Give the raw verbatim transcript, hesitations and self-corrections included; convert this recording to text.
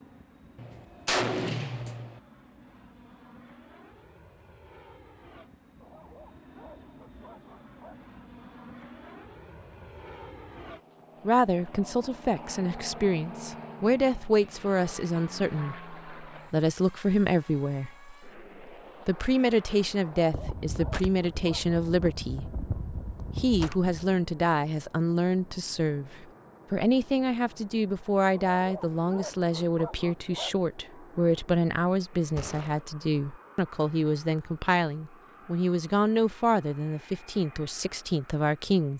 Rather, consult effects and experience. Where death waits for us is uncertain. Let us look for him everywhere. The premeditation of death is the premeditation of liberty. He who has learned to die has unlearned to serve. For anything I have to do before I die, the longest leisure would appear too short, were it but an hour's business I had to do. The chronicle he was then compiling, when he was gone no farther than the fifteenth or sixteenth of our kings.